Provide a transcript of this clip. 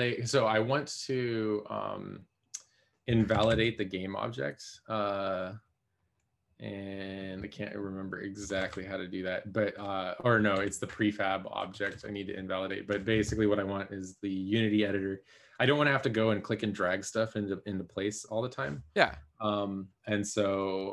So I want to invalidate the game objects, and I can't remember exactly how to do that, but or no, it's the prefab object I need to invalidate. But basically what I want is the Unity editor. I don't want to have to go and click and drag stuff into place all the time. Yeah. And so